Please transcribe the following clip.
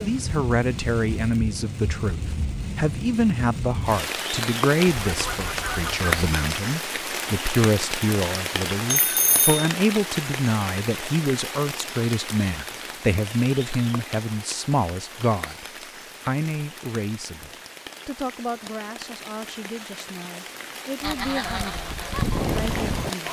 These hereditary enemies of the truth have even had the heart to degrade this first creature of the mountain, the purest hero of liberty, for unable to deny that he was Earth's greatest man. They have made of him heaven's smallest god, Heine Reisible. To talk about grass as Archie did just now, it would be a holiday, right here for me.